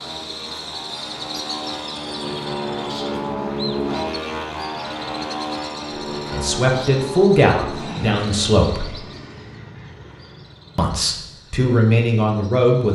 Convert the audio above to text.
Swept it full gallop down the slope. 2 remaining on the road with